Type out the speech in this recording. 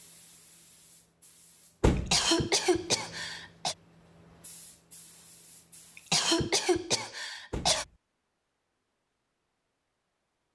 (no speech)